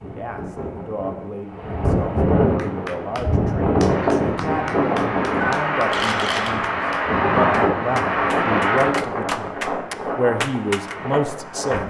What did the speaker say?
gas that the dog laid themselves down with a large tree. The cat climbed up into the branches, but the rabbit flew right to the tree where he was most safe.